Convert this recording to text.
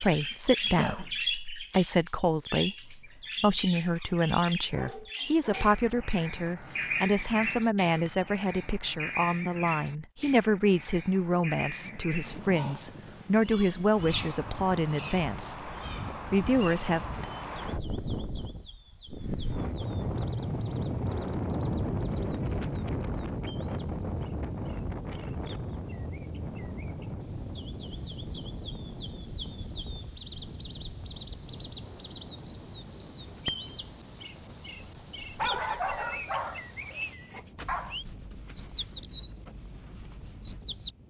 "Pray sit down," I said coldly, motioning her to an armchair. "He is a popular painter, and as handsome a man as ever had a picture on the line. He never reads his new romance to his friends, nor do his well-wishers applaud in advance. Reviewers have..."